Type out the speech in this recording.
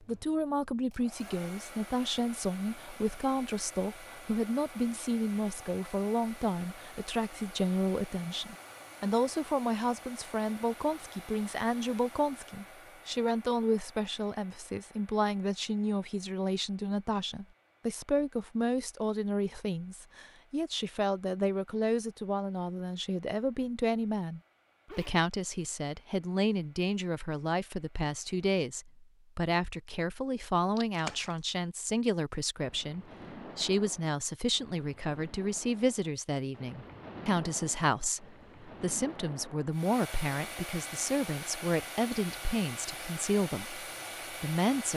The two remarkably pretty girls, Natasha and Sonia, with Count Rostov, who had not been seen in Moscow for a long time, attracted general attention. And also for my husband's friend Bolkonsky, Prince Andrew Bolkonsky. She went on with special emphasis, implying that she knew of his relation to Natasha. They spoke of most ordinary things, yet she felt that they were closer to one another than she had ever been to any man. The Countess, he said, had lain in danger of her life for the past 2 days, but after carefully following out Tronchin's singular prescription, she was now sufficiently recovered to receive visitors that evening. Countess's house. The symptoms were the more apparent because the servants were at evident pains to conceal them. The men